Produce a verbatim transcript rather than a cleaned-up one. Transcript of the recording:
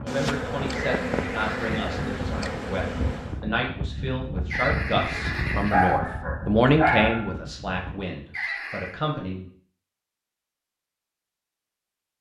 November twenty-second did not bring us this type of weather. The night was filled with sharp gusts from the north. The morning came with a slack wind, but accompanied